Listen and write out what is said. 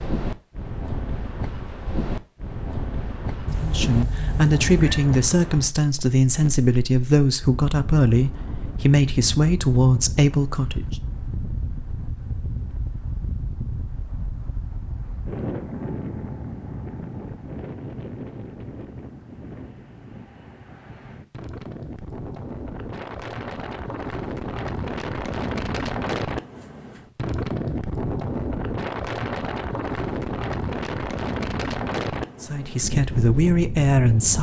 And attributing the circumstance to the insensibility of those who got up early, he made his way towards Abel Cottage. Sighed his cat with a weary air and sighed